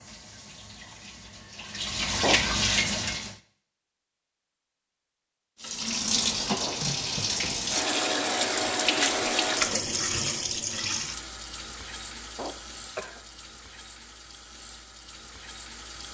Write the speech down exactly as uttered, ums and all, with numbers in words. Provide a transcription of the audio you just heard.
(no speech)